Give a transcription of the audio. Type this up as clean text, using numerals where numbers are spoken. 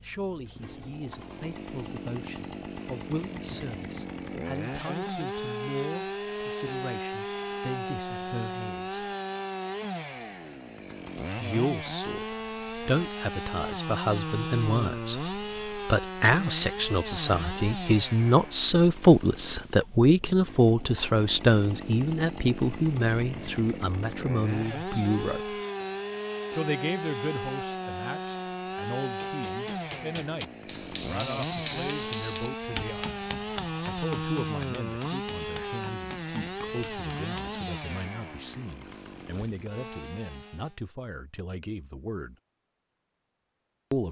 Surely his years of faithful devotion, of willing service, had entitled him to more consideration than this at her hands. Your sort don't advertise for husbands and wives, but our section of society is not so faultless that we can afford to throw stones even at people who marry through a matrimonial bureau." So they gave their good host an axe, an old key, and a knife, and brought off the slaves in their boat to the isle. I told 2 of my men to keep on their hands and feet close to the ground so that they might not be seen, and when they got up to the men, not to fire till I gave the word.